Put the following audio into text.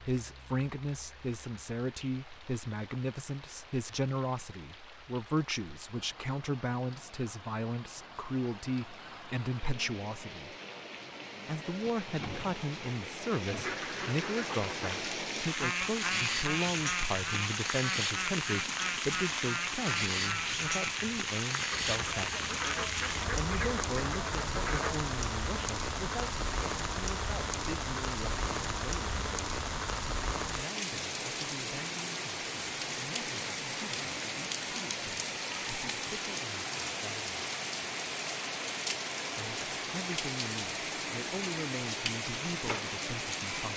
His frankness, his sincerity, his magnificence, his generosity were virtues which counterbalanced his violence, cruelty, and impetuosity. As the war had taught him in the service, Nicholas Rothschild took a close and prolonged part in the defense of his country, but did so casually, without any air of self-sacrifice. And he therefore looked at what was going on in Russia without disgust and without dismally watching his own situation. Now and then, after the abandonment of the city, a messenger from Petersburg reached Petersburg with the official announcement that it was everything removed, and it only remained for me to rebuild the defenses in Kharkov.